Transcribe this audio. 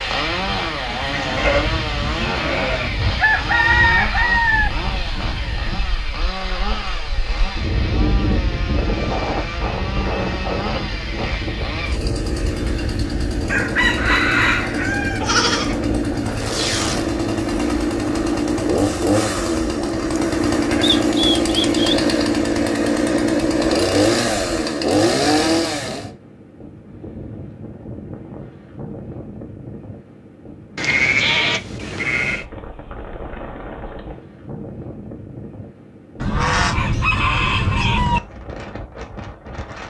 (no speech)